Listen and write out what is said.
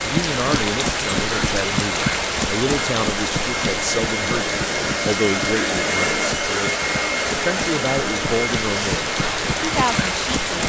Union Army in its turn entered Chattanooga, a little town of which Dick had seldom heard before, although he greatly admired the situation. The country about it was bold and romantic. 2,000 sheep were